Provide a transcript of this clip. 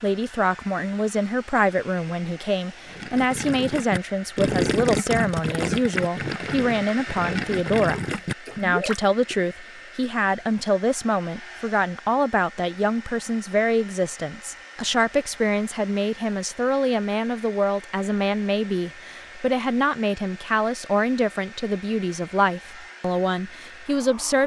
Lady Throckmorton was in her private room when he came, and as he made his entrance with as little ceremony as usual, he ran in upon Theodora. Now, to tell the truth, he had, until this moment, forgotten all about that young person's very existence. A sharp experience had made him as thoroughly a man of the world as a man may be, but it had not made him callous or indifferent to the beauties of life. He was absurd